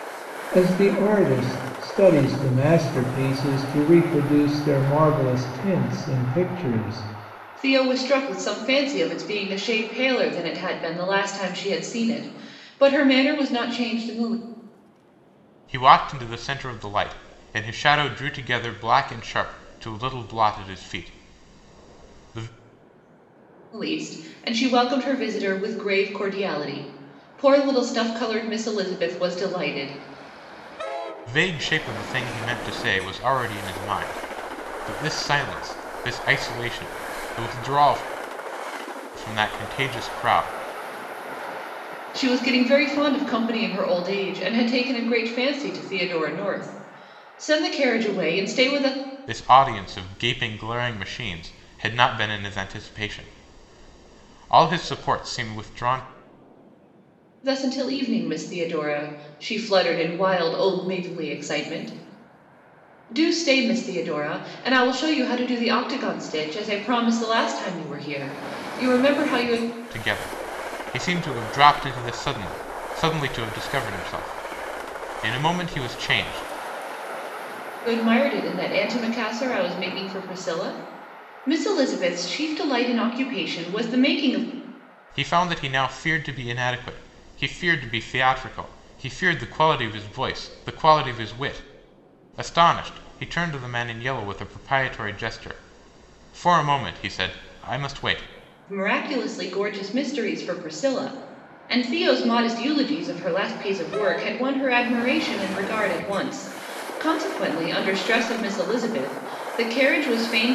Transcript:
As the artist studies the masterpieces to reproduce their marvelous tints in pictures, Theo was struck with some fancy of its being a shade paler than it had been the last time she had seen it, but her manner was not changed a moment. He walked into the center of the light, and his shadow drew together black and sharp to a little blot at his feet. And she welcomed her visitor with grave cordiality. Poor little stuff-colored Miss Elizabeth was delighted. The vague shape of the thing he meant to say was already in his mind, but this silence, this isolation, the withdrawal from that contagious crowd. She was getting very fond of company in her old age, and had taken a great fancy to Theodora North. Send the carriage away and stay with us. This audience of gaping, glaring machines had not been in his anticipation. All his support seemed withdrawn. Thus until evening, Miss Theodora, she fluttered in wild, old maidenly excitement. Do stay, Miss Theodora, and I will show you how to do the octagon stitch, as I promised the last time you were here. You remember how you had... Together. He seemed to have dropped into this suddenly to have discovered himself. In a moment he was changed. You admired it in that antimacassar I was making for Priscilla? Miss Elizabeth's chief delight in occupation was the making of... He found that he now feared to be inadequate. He feared to be theatrical. He feared the quality of his voice, the quality of his wit. Astonished, he turned to the man in yellow with a proprietary gesture. For a moment, he said, I must wait. Miraculously gorgeous mysteries for Priscilla, and Theo's modest eulogies of her last piece of work had won her admiration and regard at once. Consequently, under stress of Miss Elizabeth, the carriage was fain